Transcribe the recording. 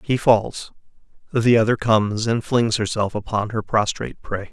He falls. The other comes and flings herself upon her prostrate prey.